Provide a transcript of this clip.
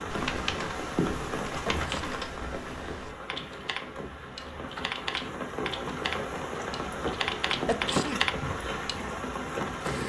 (no speech)